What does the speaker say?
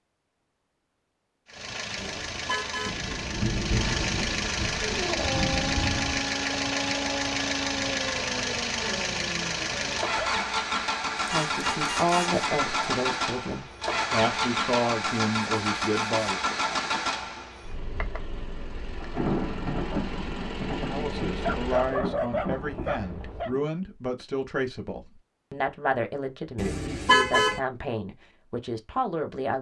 All the earth to those children. After he saw him or his dead body. Palaces arise on every hand, ruined but still traceable. That rather illegitimate suicide campaign, which is tolerably